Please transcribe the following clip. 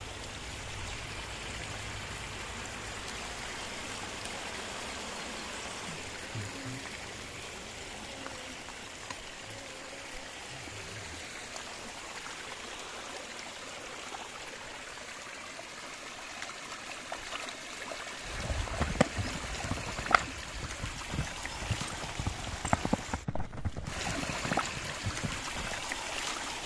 (no speech)